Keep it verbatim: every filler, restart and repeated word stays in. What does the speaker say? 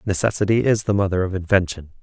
Necessity is the mother of invention.